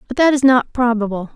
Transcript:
but that is not probable.